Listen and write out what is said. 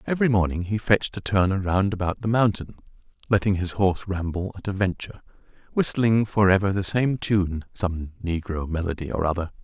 Every morning he fetched a turn round about the mountain, letting his horse ramble at a venture, whistling forever the same tune, some negro melody or other.